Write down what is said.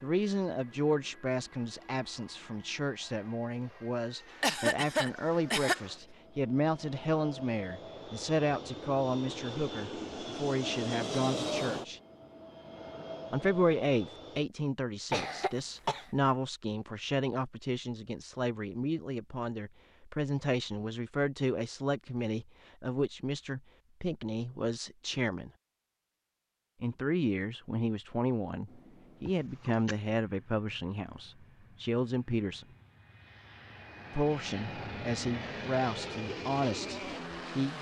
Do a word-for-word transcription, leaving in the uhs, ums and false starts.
The reason of George Bascom's absence from church that morning was that after an early breakfast, he had mounted Helen's mare and set out to call on Mister Hooker before he should have gone to church. On February eighth, eighteen thirty-six, this novel scheme for shutting off petitions against slavery immediately upon their presentation was referred to a select committee of which Mister Pinckney was chairman. In three years, when he was twenty-one, he had become the head of a publishing house, Shields and Peterson. Portion, as he roused to the honest, he